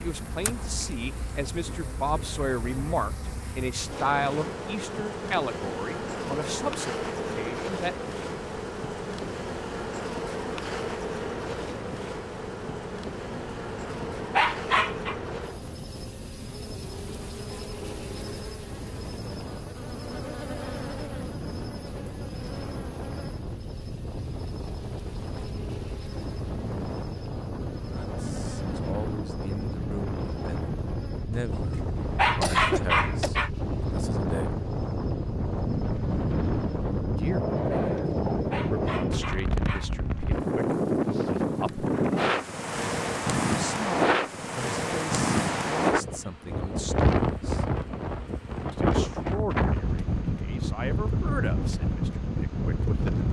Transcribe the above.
It was plain to see, as Mr. Bob Sawyer remarked, in a style of Easter allegory on a subsequent occasion, that